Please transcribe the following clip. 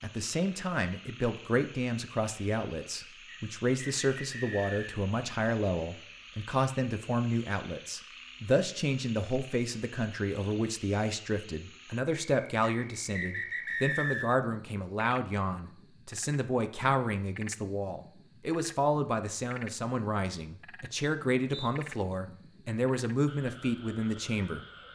At the same time, it built great dams across the outlets, which raised the surface of the water to a much higher level and caused them to form new outlets, thus changing the whole face of the country over which the ice drifted. Another step Galliard descended. Then from the guardroom came a loud yawn, to send the boy cowering against the wall. It was followed by the sound of someone rising. A chair grated upon the floor, and there was a movement of feet within the chamber.